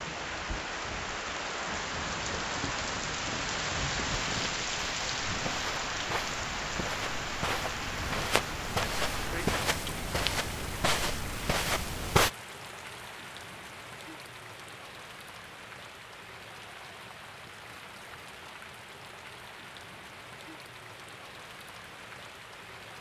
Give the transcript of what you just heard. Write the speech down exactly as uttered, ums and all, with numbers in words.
(no speech)